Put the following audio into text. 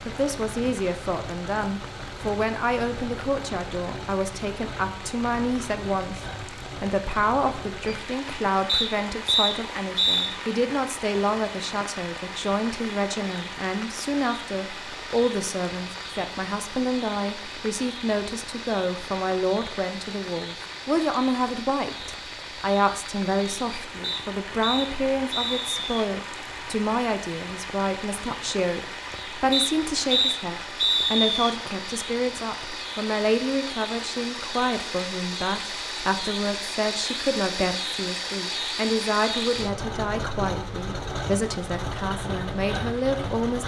But this was easier thought than done, for when I opened the courtyard door, I was taken up to my knees at once, and the power of the drifting cloud prevented sight of anything. He did not stay long at the chateau, but joined his regiment, and, soon after, all the servants, except my husband and I, received notice to go, for my lord went to the walls. "Will your honour have it wiped?" I asked him very softly, for the brown appearance of it spoiled, to my idea, his bright mustachio. But he seemed to shake his head, and I thought it kept his spirits up. When my lady recovered, she inquired for him, but afterwards said she could not bear to see his grief, and desired we would let her die quietly. Visitors at the castle made her live almost